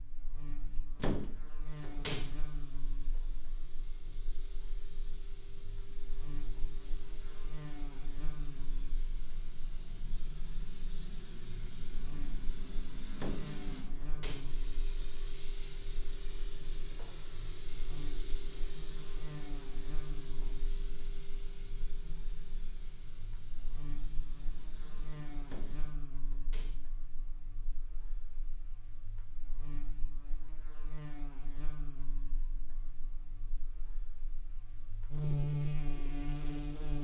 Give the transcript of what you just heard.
(no speech)